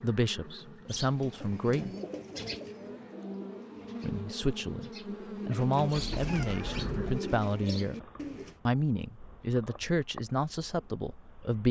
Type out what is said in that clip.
The bishops, assembled from Great Britain, Switzerland, and from almost every nation and principality in Europe. My meaning is that the Church is not susceptible of being